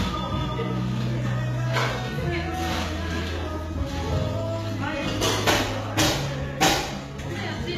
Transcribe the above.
(no speech)